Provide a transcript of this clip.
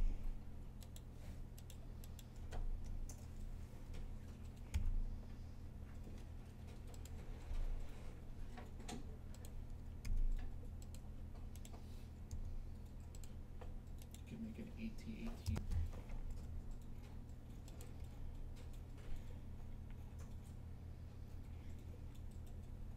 Make an AT-AT.